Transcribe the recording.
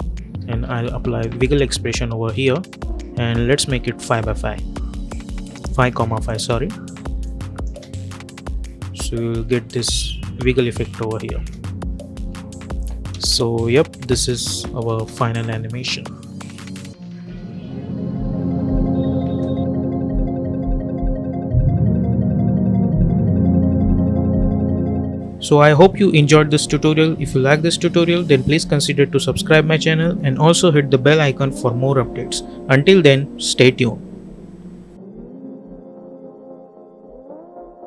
and I'll apply wiggle expression over here, and let's make it 5,5 sorry. So you'll get this wiggle effect over here. So yep, this is our final animation. So I hope you enjoyed this tutorial. If you like this tutorial, then please consider to subscribe my channel and also hit the bell icon for more updates. Until then, stay tuned.